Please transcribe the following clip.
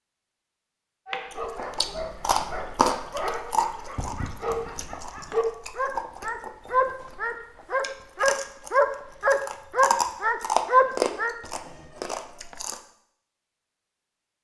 (no speech)